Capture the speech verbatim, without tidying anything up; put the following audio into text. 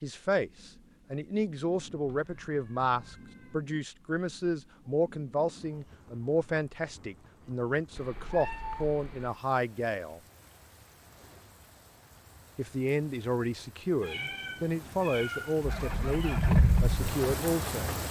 his face, an inexhaustible repertory of masks, produced grimaces more convulsing and more fantastic than the rents of a cloth torn in a high gale. If the end is already secured, then it follows that all the steps leading to it are secured also,